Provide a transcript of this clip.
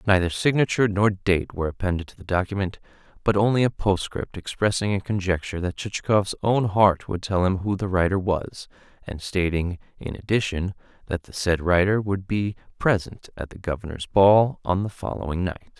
Neither signature nor date were appended to the document, but only a postscript expressing a conjecture that Chichakov's own heart would tell him who the writer was, and stating, in addition, that the said writer would be present at the governor's ball on the following night.